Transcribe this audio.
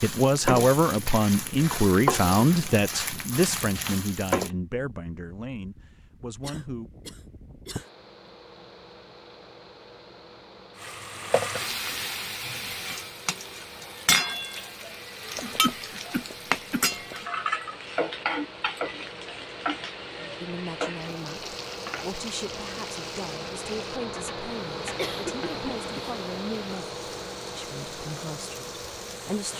It was, however, upon inquiry found that this Frenchman who died in Bearbinder Lane was one who... In imaginary map, what he should perhaps have done was to acquaint his opponents that he proposed to follow a new method, which went upon High Street, and the street